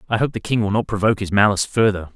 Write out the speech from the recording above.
I hope the king will not provoke his malice further.